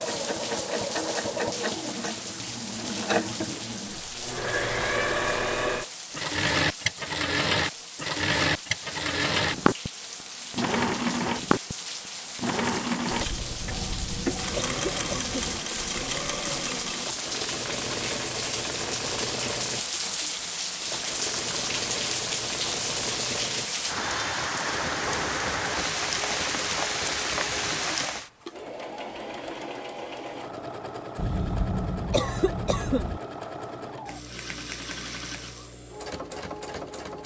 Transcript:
(no speech)